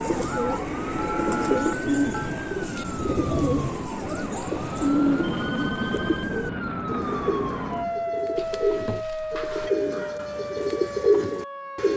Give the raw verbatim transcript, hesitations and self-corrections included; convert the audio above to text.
(no speech)